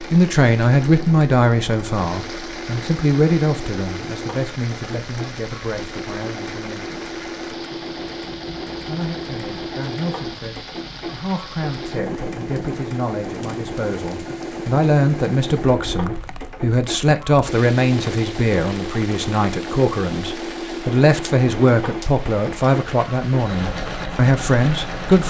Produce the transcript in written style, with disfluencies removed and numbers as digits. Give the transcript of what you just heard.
In the train I had written my diary so far, and simply read it off to them as the best means of letting them get abreast of my own opinion. When I had finished, Van Helsing said, "A half-crown tip put the deputy's knowledge at my disposal, and I learned that Mr. Bloxham, who had slept off the remains of his beer on the previous night at Corcoran's, had left for his work at Poplar at 5 o'clock that morning. I have friends, good